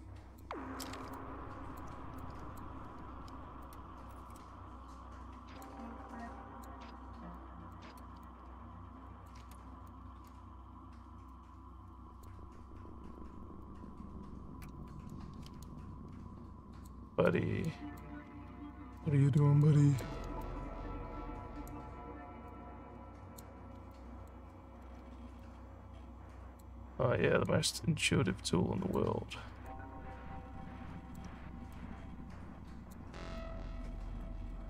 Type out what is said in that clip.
Buddy. What are you doing, buddy? Oh yeah, the most intuitive tool in the world.